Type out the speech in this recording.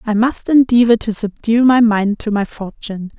I must endeavour to subdue my mind to my fortune.